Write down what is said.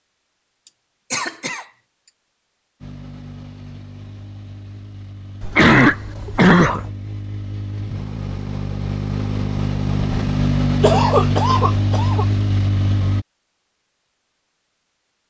(no speech)